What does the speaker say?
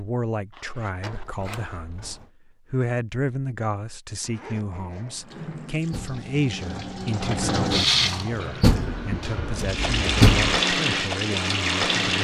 warlike tribe called the Huns, who had driven the Goths to seek new homes, came from Asia into southeastern Europe and took possession of the territory lying north of the